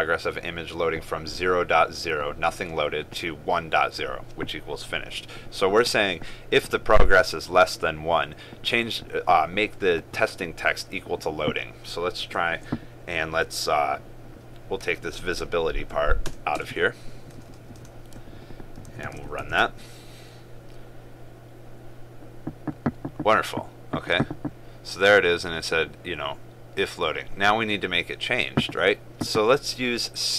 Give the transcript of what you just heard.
progress of image loading from 0.0, nothing loaded, to 1.0, which equals finished. So we're saying if the progress is less than 1, make the testing text equal to loading. So let's try, and we'll take this visibility part out of here, and we'll run that. Wonderful. Okay, so there it is, and it said, you know, if loading. Now we need to make it changed, right? So let's use